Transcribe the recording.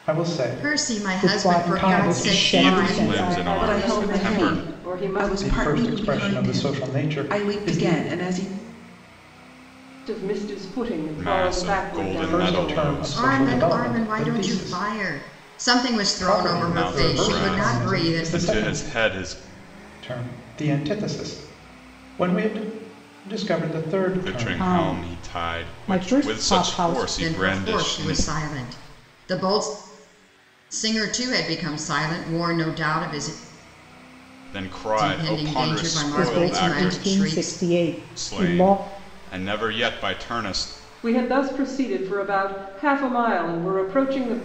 I will say. Percy, my husband, for God's sake, lives in September. I was partly the first expression of the social nature. I leaped again, and as he missed his footing and falls backward down the Armin, why don't you fire? Something was thrown over her face. She could not breathe. His head is term, the antithesis. When we had discovered the third picturing helm he tied, which with such force he brandished. She was silent. The bold singer too had become silent, warned no doubt of his then cried, O ponderous spoiled actor, 1668. Slain, and never yet by Turnus. We had thus proceeded for about half a mile and were approaching the